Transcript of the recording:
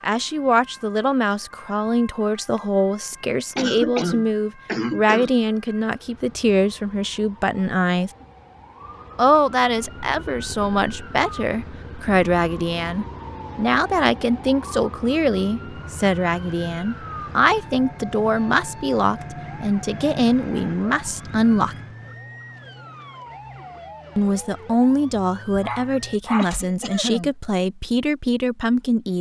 As she watched the little mouse crawling towards the hole, scarcely able to move, Raggedy Ann could not keep the tears from her shoe button eyes. "Oh, that is ever so much better," cried Raggedy Ann. "Now that I can think so clearly," said Raggedy Ann, "I think the door must be locked, and to get in, we must unlock it." And was the only doll who had ever taken lessons, and she could play Peter, Peter, Pumpkin Eater